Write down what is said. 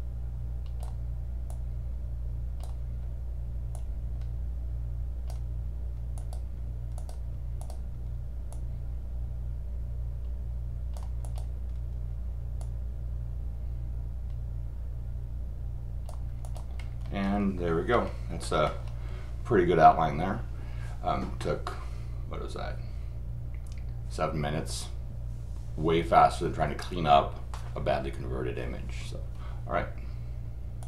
And there we go. It's a pretty good outline there. Took, what was that, 7 minutes. Way faster than trying to clean up a badly converted image. So, all right.